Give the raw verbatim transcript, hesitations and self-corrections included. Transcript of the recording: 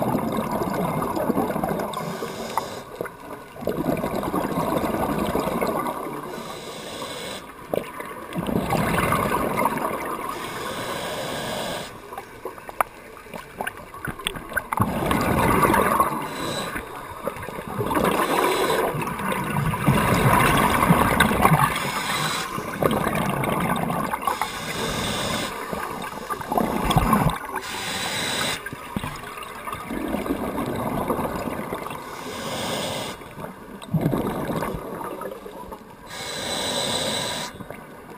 (no speech)